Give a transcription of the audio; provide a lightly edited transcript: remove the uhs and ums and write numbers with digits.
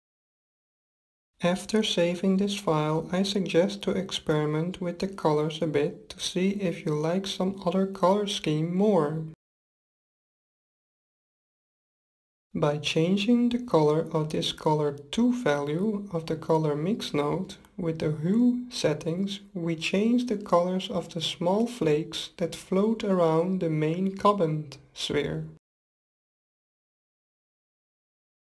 After saving this file, I suggest to experiment with the colors a bit to see if you like some other color scheme more. By changing the color of this color 2 value of the color mix node with the hue settings, we change the colors of the small flakes that float around the main coband sphere.